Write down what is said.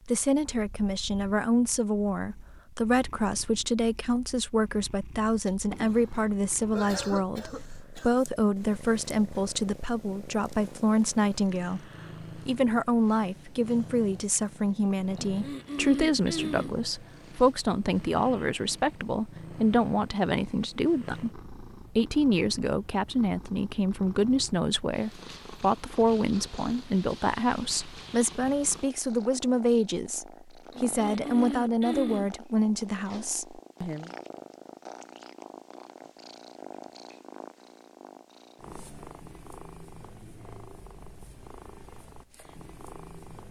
the Sanitary Commission of our own Civil War, the Red Cross, which today counts its workers by thousands in every part of the civilized world, both owed their first impulse to the pebble dropped by Florence Nightingale, even her own life given freely to suffering humanity. Truth is, Mr. Douglas, folks don't think the Olivers respectable and don't want to have anything to do with them. 18 years ago, Captain Anthony came from goodness knows where, bought the Four Winds point, and built that house. Miss Bunny speaks with the wisdom of ages, he said, and without another word went into the house.